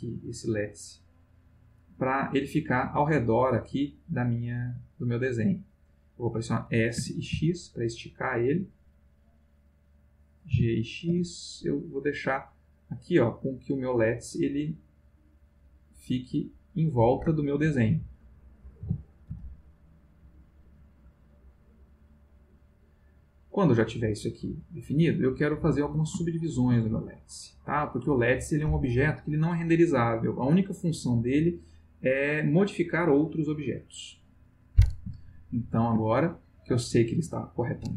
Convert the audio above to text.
aqui, esse let's, para ele ficar ao redor aqui do meu desenho. Eu vou pressionar S e X para esticar ele. G e X, eu vou deixar aqui, ó, com que o meu let's ele fique em volta do meu desenho. Quando eu já tiver isso aqui definido, eu quero fazer algumas subdivisões do meu let's, tá? Porque o let's ele é um objeto que ele não é renderizável. A única função dele é modificar outros objetos. Então agora que eu sei que ele está corretamente